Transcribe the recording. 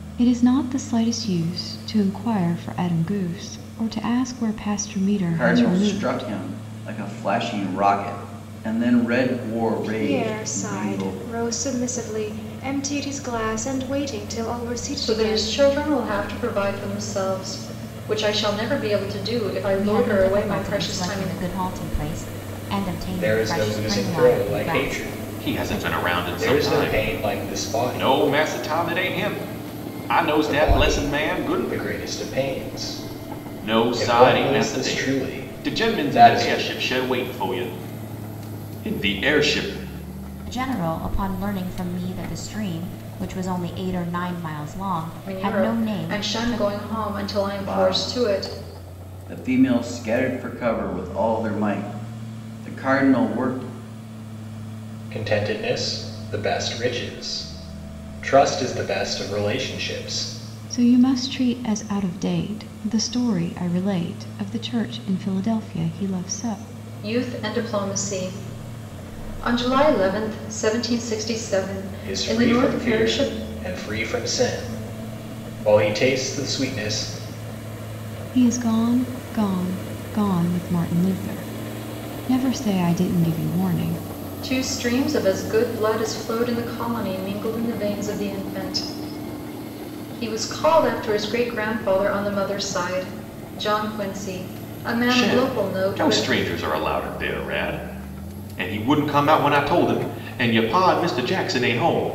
It is not the slightest use to inquire for Adam Goose, or to ask where Pastor Meter has removed. Struck him like a flashing rocket, and then red war raged. Pierre sighed, rose submissively, emptied his glass, and waiting till all were seated again. So that his children will have to provide for themselves, which I shall never be able to do if I loiter away my precious time in a good halting place, and obtain there is no losing thrill like hatred. He hasn't been around in some time. There is no pain like this body. No, Master Tom, it ain't him. I knows that blessed man good. The greatest of pains. No side ain't necessary. Truly, the gentleman's in the airship shed waiting for you. In the airship. The General, upon learning from me that the stream, which was only 8 or 9 miles long, had no name, and shunned going home until I am forced to it. The females scattered for cover with all their might. The Cardinal worked. Contentedness, the best riches. Trust is the best of relationships. So you must treat as out of date the story I relate of the church in Philadelphia he loved so. Youth and Diplomacy. On July 11th, 1767, in the north parish of and free from sin. While he tastes the sweetness, he is gone, gone, gone with Martin Luther. Never say I didn't give you warning. 2 streams of as good blood as flowed in the colony mingled in the veins of the infant. He was called after his great-grandfather on the mother's side, John Quincy, a man of local note. No strangers are allowed in there, Rad. And he wouldn't come out when I told him, and your pa and Mr. Jackson ain't home.